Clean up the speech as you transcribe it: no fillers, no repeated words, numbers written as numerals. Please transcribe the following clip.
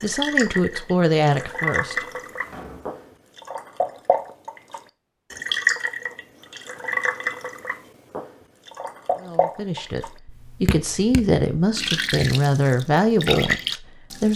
deciding to explore the attic first. Well, finished it. You could see that it must have been rather valuable.